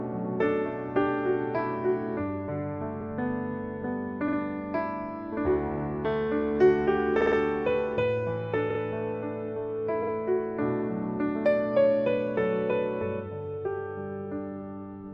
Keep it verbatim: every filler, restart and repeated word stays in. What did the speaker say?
(no speech)